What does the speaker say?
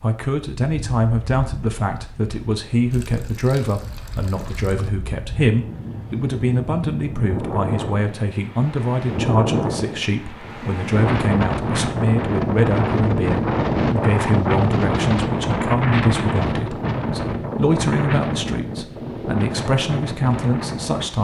I could at any time have doubted the fact that it was he who kept the drover, and not the drover who kept him. It would have been abundantly proved by his way of taking undivided charge of the 6 sheep when the drover came out besmeared with red ochre and beer, and gave him wrong directions which he calmly disregarded, loitering about the streets, and the expression of his countenance at such times